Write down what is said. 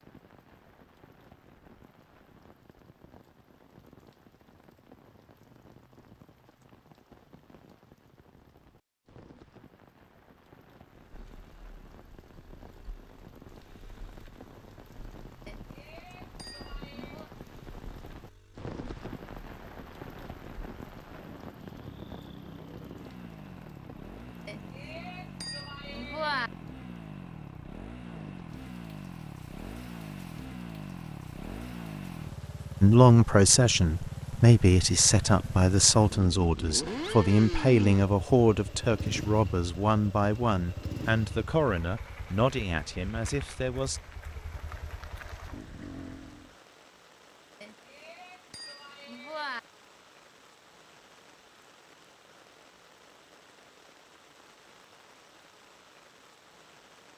Long procession. Maybe it is set up by the Sultan's orders for the impaling of a horde of Turkish robbers one by one, and the coroner nodding at him as if there was...